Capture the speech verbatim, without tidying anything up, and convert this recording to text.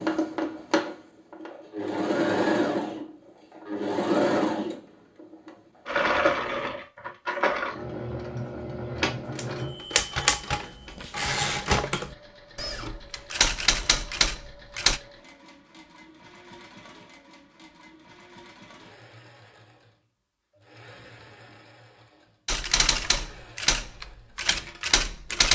(no speech)